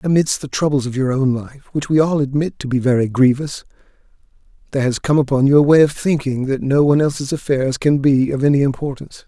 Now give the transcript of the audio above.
amidst the troubles of your own life, which we all admit to be very grievous, there has come upon you a way of thinking that no one else's affairs can be of any importance.